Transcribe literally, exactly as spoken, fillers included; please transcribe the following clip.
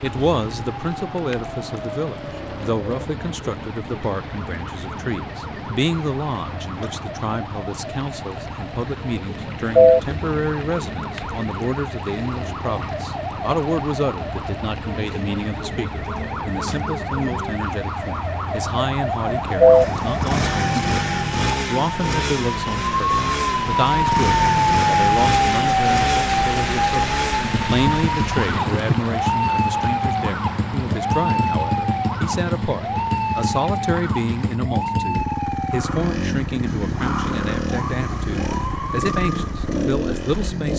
It was the principal edifice of the village, though roughly constructed of the bark and branches of trees, being the lodge in which the tribe held its councils and public meetings during their temporary residence on the borders of the English province. Not a word was uttered that did not convey the meaning of the speaker, in the simplest and most energetic form. His high and haughty carriage was not lost on his lips. Too often had they looked on his person, with eyes good, while they lost none of their inflexibility of purpose, and plainly betrayed their admiration of the stranger's daring. With his tribe, however, he sat apart, a solitary being in a multitude, his form shrinking into a crouching and abject attitude, as if anxious to fill as little space